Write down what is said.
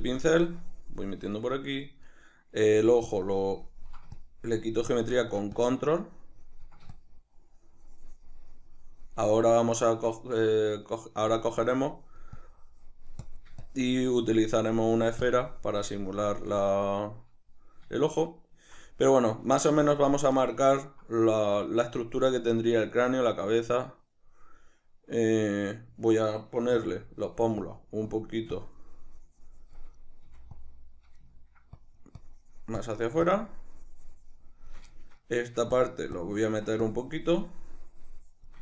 pincel, voy metiendo por aquí. El ojo le quito geometría con control. Ahora vamos a ahora cogeremos y utilizaremos una esfera para simular el ojo. Pero bueno, más o menos vamos a marcar la estructura que tendría el cráneo, la cabeza. Voy a ponerle los pómulos un poquito más hacia afuera. Esta parte lo voy a meter un poquito.